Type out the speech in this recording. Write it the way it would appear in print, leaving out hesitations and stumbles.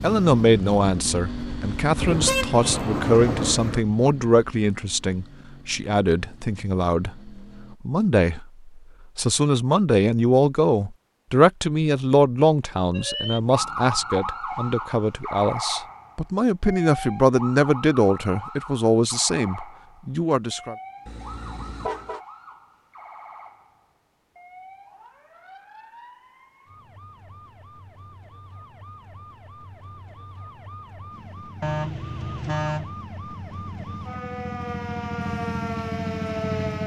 Eleanor made no answer, and Catherine's thoughts recurring to something more directly interesting, she added, thinking aloud, "Monday. So soon as Monday, and you all go. Direct to me at Lord Longtown's, and I must ask it, under cover to Alice." "But my opinion of your brother never did alter. It was always the same. You are describing..."